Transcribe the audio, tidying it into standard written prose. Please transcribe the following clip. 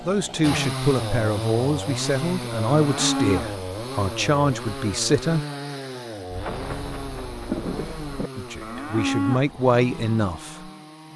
Those two should pull a pair of oars, we settled, and I would steer. Our charge would be sitter. We should make way enough.